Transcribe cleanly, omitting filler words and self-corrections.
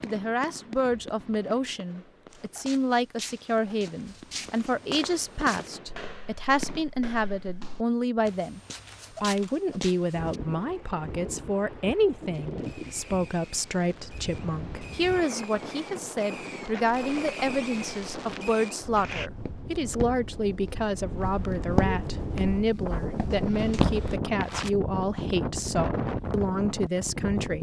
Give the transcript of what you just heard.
To the harassed birds of mid-ocean, it seemed like a secure haven, and for ages past, it has been inhabited only by them. I wouldn't be without my pockets for anything, spoke up Striped Chipmunk. Here is what he has said regarding the evidences of bird slaughter. It is largely because of Robber the Rat and Nibbler that men keep the cats you all hate so. Belong to this country.